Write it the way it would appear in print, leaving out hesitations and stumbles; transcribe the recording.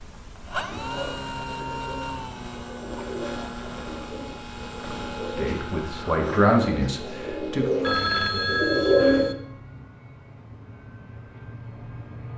With slight drowsiness.